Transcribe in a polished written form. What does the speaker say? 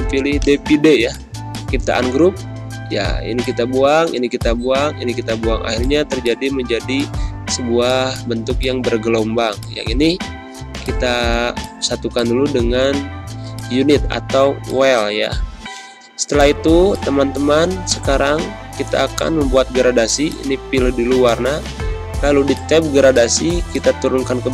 pilih divide ya, kita ungroup ya, ini kita buang, ini kita buang, ini kita buang, akhirnya menjadi sebuah bentuk yang bergelombang. Yang ini kita satukan dulu dengan unit atau well ya. Setelah itu teman-teman, sekarang kita akan membuat gradasi. Ini pilih dulu warna, lalu di tab gradasi kita turunkan ke